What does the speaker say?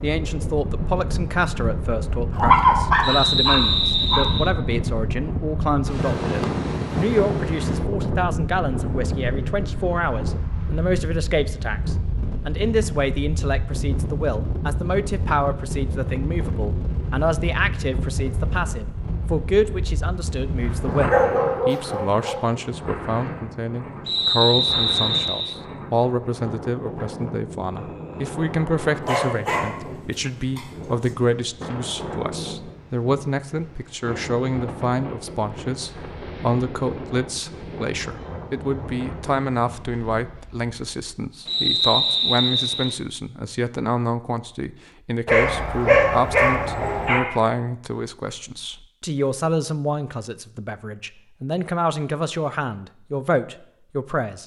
The ancients thought that Pollux and Castor at first taught the practice to the Lacedaemonians, but whatever be its origin, all climes have adopted it. New York produces 40,000 gallons of whiskey every 24 hours, and the most of it escapes attacks. And in this way the intellect precedes the will, as the motive power precedes the thing movable, and as the active precedes the passive. For good which is understood moves the will. Heaps of large sponges were found containing corals and some shells, all representative of present-day fauna. If we can perfect this arrangement, it should be of the greatest use to us. There was an excellent picture showing the find of sponges on the Koettlitz Glacier. It would be time enough to invite Leng's assistance, he thought, when Mrs. Bensusan, as yet an unknown quantity in the case, proved obstinate in replying to his questions. To your cellars and wine closets of the beverage, and then come out and give us your hand, your vote, your prayers.